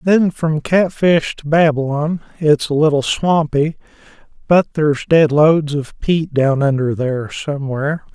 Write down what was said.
Then from Catfish to Babylon, it's a little swampy, but there's dead loads of peat down under there somewhere.